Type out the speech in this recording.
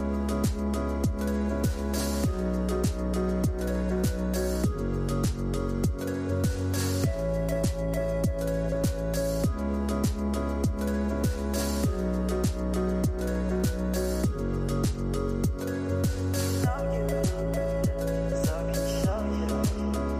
(no speech)